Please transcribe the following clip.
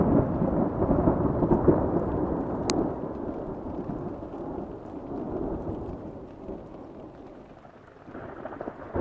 (no speech)